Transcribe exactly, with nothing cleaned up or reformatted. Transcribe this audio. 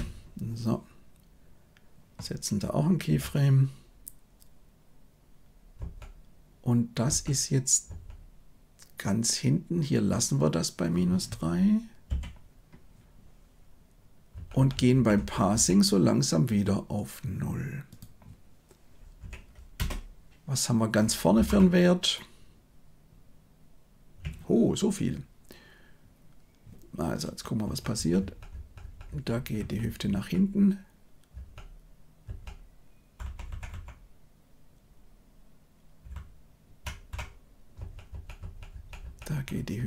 So. Setzen da auch ein Keyframe. Und das ist jetzt ganz hinten. Hier lassen wir das bei minus drei. Und gehen beim Parsing so langsam wieder auf null. Was haben wir ganz vorne für einen Wert? Oh, so viel. Also, jetzt gucken wir, was passiert. Da geht die Hüfte nach hinten. Da geht die